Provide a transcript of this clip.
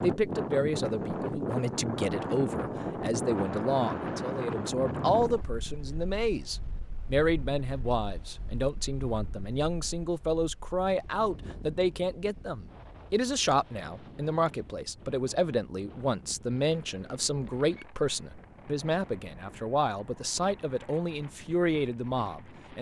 They picked up various other people who wanted to get it over as they went along until they had absorbed all the persons in the maze. Married men have wives and don't seem to want them, and young single fellows cry out that they can't get them. It is a shop now in the marketplace, but it was evidently once the mansion of some great personage. His map again after a while, but the sight of it only infuriated the mob,